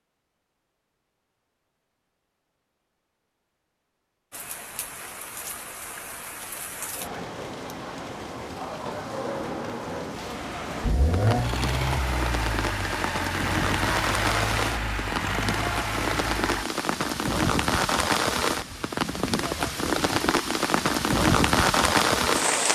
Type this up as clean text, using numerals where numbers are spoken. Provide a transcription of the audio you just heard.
(no speech)